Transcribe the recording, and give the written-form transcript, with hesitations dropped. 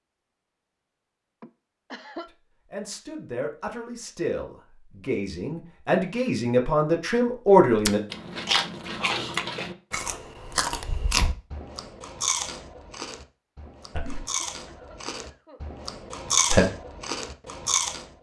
and stood there utterly still, gazing and gazing upon the trim orderliness.